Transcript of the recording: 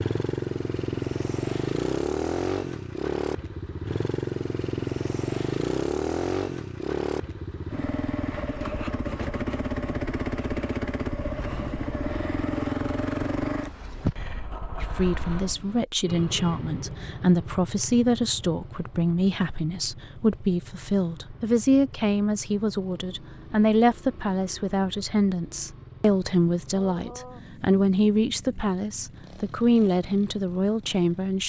Freed from this wretched enchantment, and the prophecy that a stork would bring me happiness would be fulfilled. The vizier came as he was ordered, and they left the palace without attendants. They hailed him with delight, and when he reached the palace, the queen led him to the royal chamber and